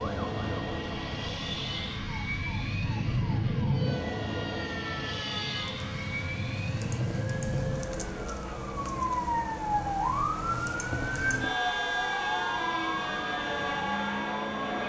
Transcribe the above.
(no speech)